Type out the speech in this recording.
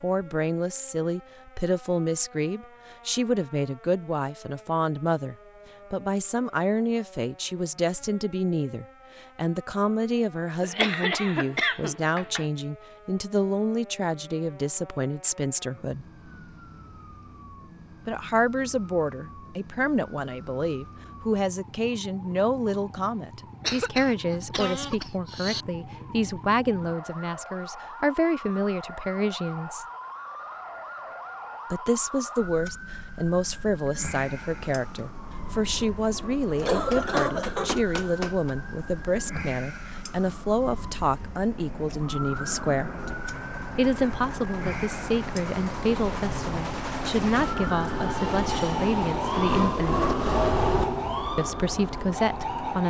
Poor brainless, silly, pitiful Miss Greeb! She would have made a good wife and a fond mother, but by some irony of fate she was destined to be neither, and the comedy of her husband-hunting youth was now changing into the lonely tragedy of disappointed spinsterhood. But it harbors a boarder, a permanent one, I believe, who has occasioned no little comment. These carriages, or to speak more correctly, these wagon loads of maskers, are very familiar to Parisians. But this was the worst and most frivolous side of her character, for she was really a good-hearted, cheery little woman with a brisk manner and a flow of talk unequalled in Geneva Square. It is impossible that this sacred and fatal festival should not give off a celestial radiance to the infinite. This perceived Cosette on